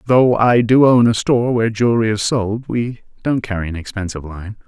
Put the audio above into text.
Though I do own a store where jewelry is sold, we don't carry an expensive line.